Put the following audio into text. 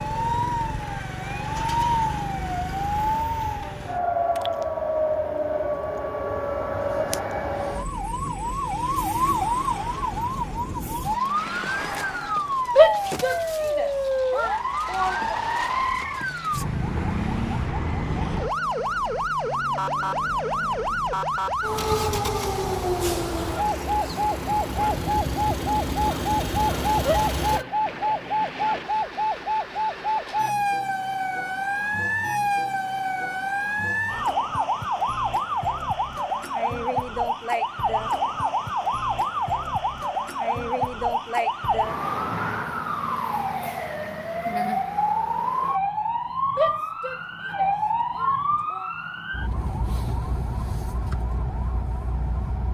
(no speech)